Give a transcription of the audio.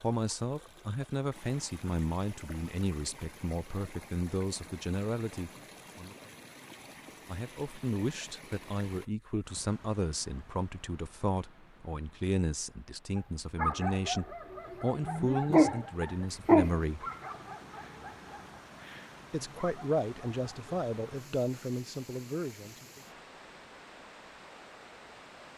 For myself, I have never fancied my mind to be in any respect more perfect than those of the generality. I have often wished that I were equal to some others in promptitude of thought, or in clearness and distinctness of imagination, or in fullness and readiness of memory. It's quite right and justifiable if done from a simple aversion to